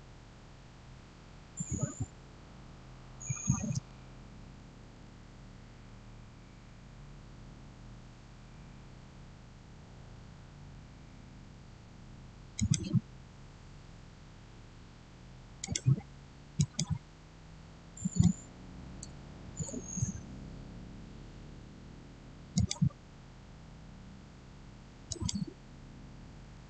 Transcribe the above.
(no speech)